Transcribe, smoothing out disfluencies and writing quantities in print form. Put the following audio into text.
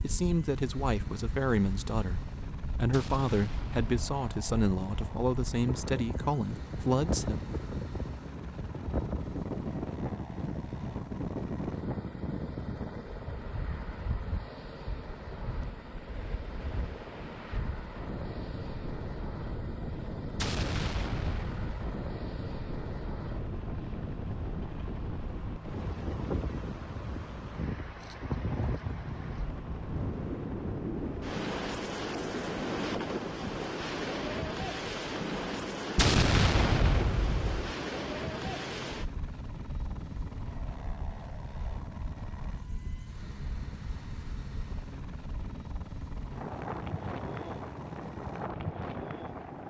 It seemed that his wife was a ferryman's daughter, and her father had besought his son in law to follow the same steady calling. Floods have